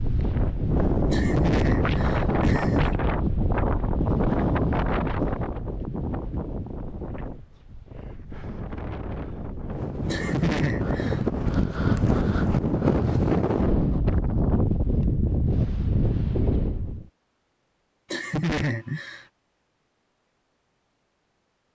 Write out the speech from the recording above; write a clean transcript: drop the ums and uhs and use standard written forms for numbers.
(no speech)